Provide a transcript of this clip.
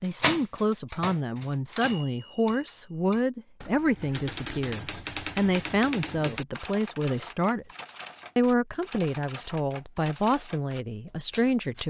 They seemed close upon them when suddenly horse, wood, everything disappeared, and they found themselves at the place where they started. They were accompanied, I was told, by a Boston lady, a stranger to